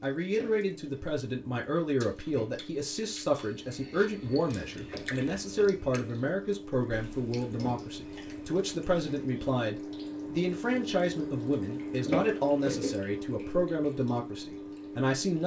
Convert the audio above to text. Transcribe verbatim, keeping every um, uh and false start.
I reiterated to the President my earlier appeal that he assist suffrage as an urgent war measure and a necessary part of America's program for world democracy, to which the President replied, "The enfranchisement of women is not at all necessary to a program of democracy, and I see